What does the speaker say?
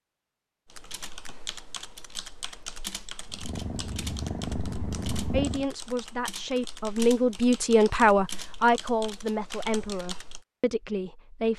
Radiance was that shape of mingled beauty and power I called the Metal Emperor. Critically, they